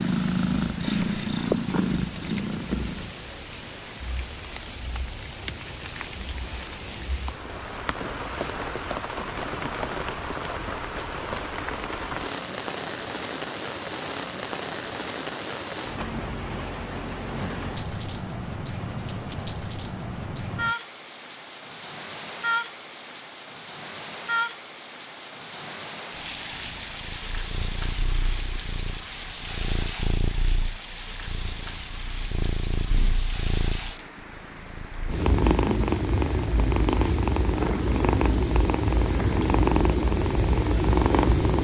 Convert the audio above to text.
(no speech)